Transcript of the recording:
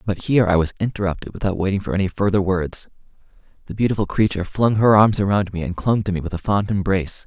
But here I was interrupted without waiting for any further words. The beautiful creature flung her arms around me and clung to me with a fond embrace.